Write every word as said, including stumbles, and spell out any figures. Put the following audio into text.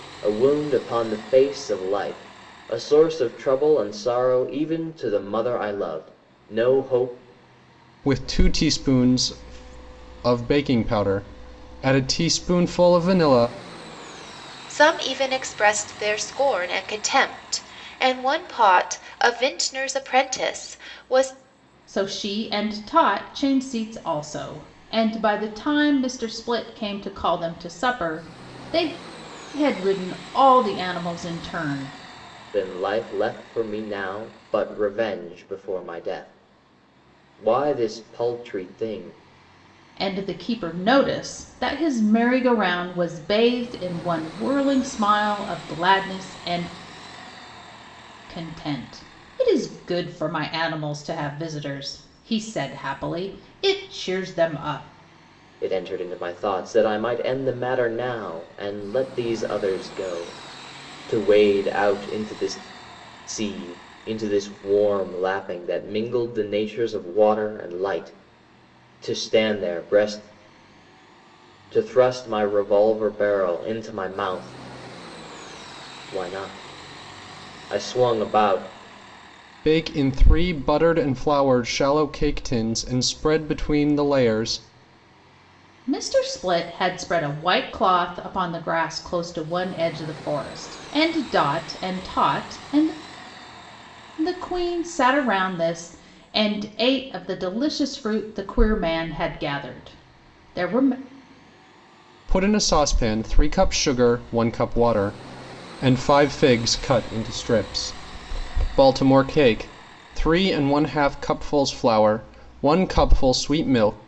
a wound upon the face of life, a source of trouble and sorrow even to the mother I loved. No hope. With two teaspoons of baking powder, add a teaspoonful of vanilla. Some even expressed their scorn and contempt, and one pot, a vintner's apprentice, was... So she and Tot changed seats also, and by the time Mister Split came to call them to supper, they had ridden all the animals in turn. Then life left for me now but revenge before my death. Why this paltry thing? And the keeper noticed that his merry-go-round was bathed in one whirling smile of gladness and content. "It is good for my animals to have visitors," he said happily. "It cheers them up." It entered into my thoughts that I might end the matter now and let these others go, to wade out into this sea, into this warm lapping that mingled the natures of water and light, to stand there breast, to thrust my revolver barrel into my mouth. Why not? I swung about. Bake in three buttered and floured shallow cake tins and spread between the layers. Mister Split had spread a white cloth upon the grass close to one edge of the forest, and Dot and Tot and the Queen sat around this and ate of the delicious fruit the queer man had gathered. There were... Put in a saucepan three cups sugar, one cup water, and five figs cut into strips. Baltimore cake, three and one half cupfuls flour, one cupful sweet milk,